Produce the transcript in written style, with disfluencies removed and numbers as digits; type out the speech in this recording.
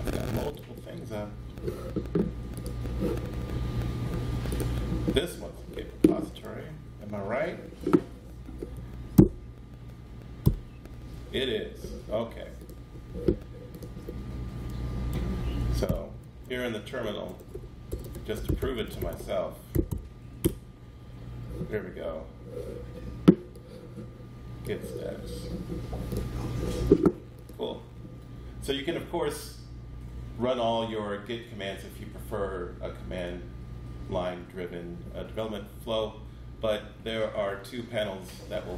Got multiple things on. This one's a big repository. Am I right? It is. Okay. So here in the terminal, just to prove it to myself, there we go. Git status. Cool. So you can, of course, run all your Git commands if you prefer a command line driven development flow, but there are 2 panels that will